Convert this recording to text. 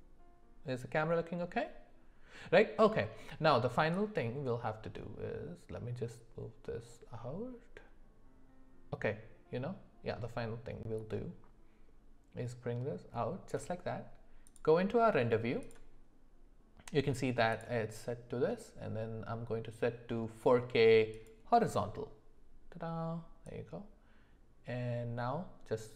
Is the camera looking okay? Right? Okay. Now the final thing we'll have to do is, let me just move this out. Okay, you know, yeah, the final thing we'll do is bring this out just like that. Go into our render view. You can see that it's set to this, and then I'm going to set to 4K horizontal. Ta-da! There you go. And now just